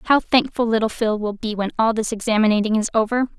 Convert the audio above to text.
How thankful little Phil will be when all this examining is over.